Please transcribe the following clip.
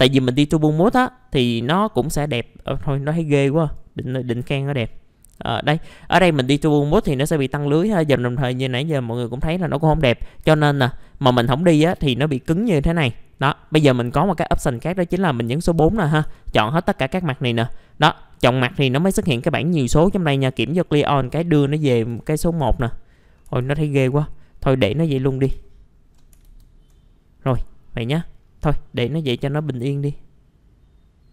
Tại vì mình đi turbo mode á thì nó cũng sẽ đẹp. Thôi nó thấy ghê quá, định khen nó đẹp. Đây, ở đây mình đi turbo mode thì nó sẽ bị tăng lưới ha, giờ đồng thời như nãy giờ mọi người cũng thấy là nó cũng không đẹp, cho nên nè mà mình không đi á thì nó bị cứng như thế này. Đó, bây giờ mình có một cái option khác, đó chính là mình nhấn số 4 nè ha, chọn hết tất cả các mặt này nè. Đó, chọn mặt thì nó mới xuất hiện cái bảng nhiều số trong đây nha, kiểm cho clear on cái đưa nó về cái số 1 nè. Ôi nó thấy ghê quá. Thôi để nó vậy luôn đi. Rồi, vậy nhá. Thôi để nó vậy cho nó bình yên đi.